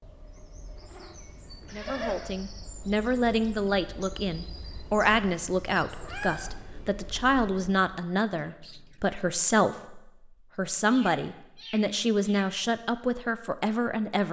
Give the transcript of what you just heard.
Never halting, never letting the light look in, or Agnes look out, Gust, that the child was not another, but herself, her somebody, and that she was now shut up with her for ever and ever.